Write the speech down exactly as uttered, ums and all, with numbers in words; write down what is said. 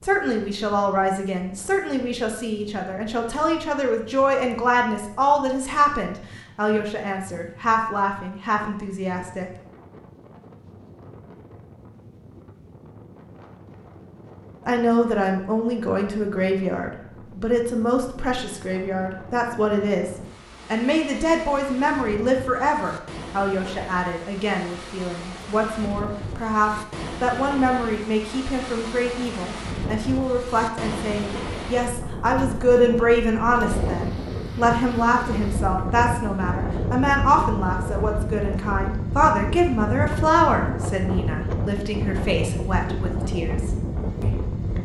Certainly we shall all rise again. Certainly we shall see each other, and shall tell each other with joy and gladness all that has happened, Alyosha answered, half laughing, half enthusiastic. I know that I'm only going to a graveyard, but it's a most precious graveyard, that's what it is. And may the dead boy's memory live forever, Alyosha added, again with feeling. What's more, perhaps, that one memory may keep him from great evil, and he will reflect and say, yes, I was good and brave and honest then. Let him laugh to himself, that's no matter. A man often laughs at what's good and kind. Father, give mother a flower, said Nina, lifting her face wet with tears.